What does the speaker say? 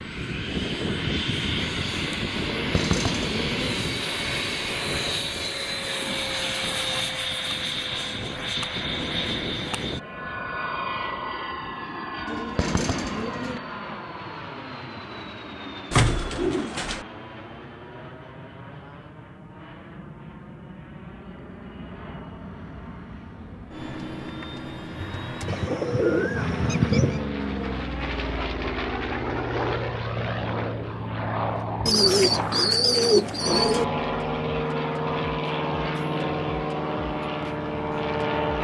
(no speech)